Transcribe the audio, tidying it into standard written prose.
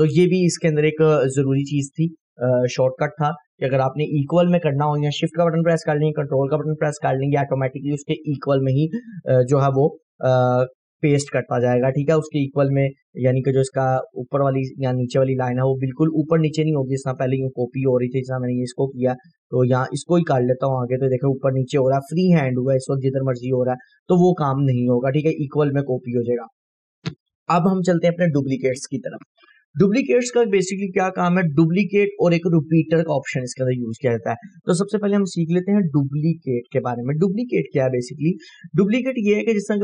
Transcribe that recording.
तो ये भी इसके अंदर एक जरूरी चीज थी, शॉर्टकट था कि अगर आपने इक्वल में करना हो या शिफ्ट का बटन प्रेस कर लेंगे, कंट्रोल का बटन प्रेस कर लेंगे, ऑटोमेटिकली उसके इक्वल में ही जो है वो पेस्ट करता जाएगा। ठीक है, उसके इक्वल में, यानी कि जो इसका ऊपर वाली या नीचे वाली लाइन है वो बिल्कुल ऊपर नीचे नहीं होगी, जिस तरह पहले यूं कॉपी हो रही थी, जैसा मैंने इसको किया। तो यहाँ इसको ही काट लेता हूँ आगे, तो देखो ऊपर नीचे हो रहा है, फ्री हैंड हुआ इस वक्त जिधर मर्जी हो रहा है, तो वो काम नहीं होगा। ठीक है, इक्वल में कॉपी हो जाएगा। अब हम चलते हैं अपने डुप्लीकेट्स की तरफ। डुप्लीकेट्स का बेसिकली क्या काम है, डुप्लीकेट और एक रिपीटर का ऑप्शन इसके अंदर यूज किया जाता है। तो सबसे पहले हम सीख लेते हैं डुप्लीकेट के बारे में। डुप्लीकेट क्या है बेसिकली? डुप्लीकेट ये है कि जिस तरह